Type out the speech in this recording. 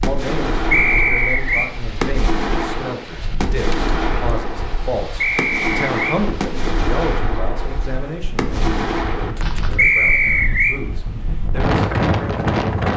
All names remain approximately faint, smelted, dipped, positive, false. The town hung with them, geology class, and examination room. There were brown hair, boots. There was a car in the neighborhood